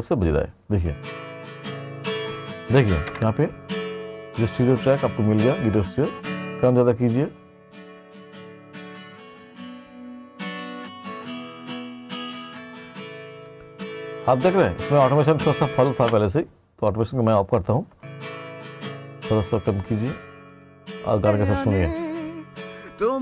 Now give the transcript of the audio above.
से बज रहा है। देखिए यहाँ पे जो स्टीरियो ट्रैक आपको मिल गया गिटार स्टीरियो, कम ज़्यादा कीजिए। आप देख रहे हैं इसमें ऑटोमेशन थोड़ा सा फॉल्ट था पहले से, तो ऑटोमेशन को मैं ऑफ करता हूँ, थोड़ा सा कम कीजिए और गाने के साथ सुनिए।